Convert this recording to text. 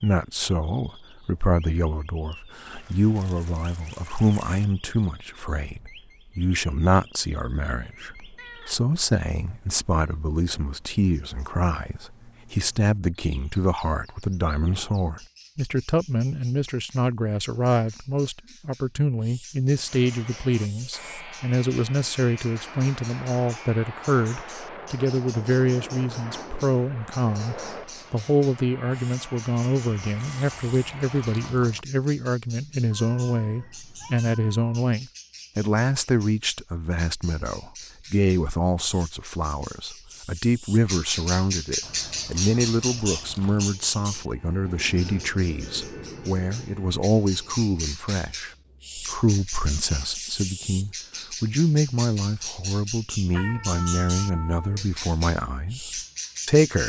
"Not so," replied the Yellow Dwarf. "You are a rival of whom I am too much afraid. You shall not see our marriage." So saying, in spite of Bellissimo's tears and cries, he stabbed the King to the heart with a diamond sword. Mr. Tupman and Mr. Snodgrass arrived most opportunely in this stage of the pleadings, and as it was necessary to explain to them all that had occurred, together with the various reasons pro and con, the whole of the arguments were gone over again, after which everybody urged every argument in his own way and at his own length. At last they reached a vast meadow, gay with all sorts of flowers. A deep river surrounded it, and many little brooks murmured softly under the shady trees, where it was always cool and fresh. "Cruel Princess," said the King, "would you make my life horrible to me by marrying another before my eyes?" "Take her,"